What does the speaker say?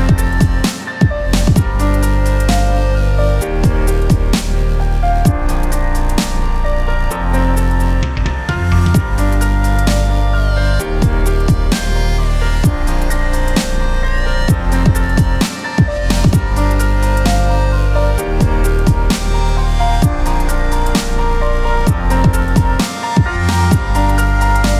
(no speech)